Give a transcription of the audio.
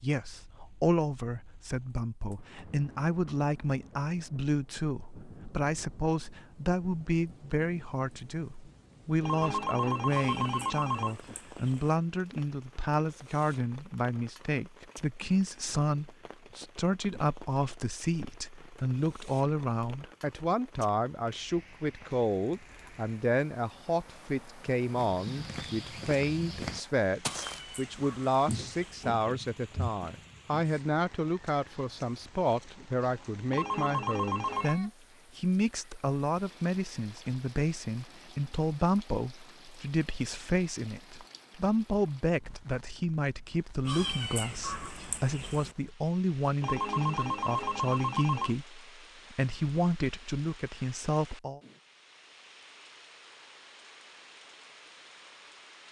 "Yes, all over," said Bumpo, "and I would like my eyes blue too, but I suppose that would be very hard to do." We lost our way in the jungle and blundered into the palace garden by mistake. The king's son started up off the seat and looked all around. At one time I shook with cold, and then a hot fit came on with faint sweats, which would last 6 hours at a time. I had now to look out for some spot where I could make my home. Then he mixed a lot of medicines in the basin and told Bumpo to dip his face in it. Bumpo begged that he might keep the looking glass, as it was the only one in the kingdom of Jolly Ginky, and he wanted to look at himself all